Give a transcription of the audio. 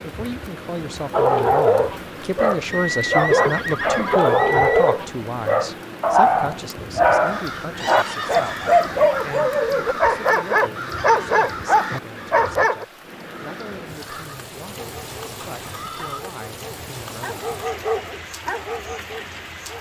Before you can call yourself a man at all, Kipling assures us you must not look too good or talk too wise. Self-consciousness is angry consciousness itself, and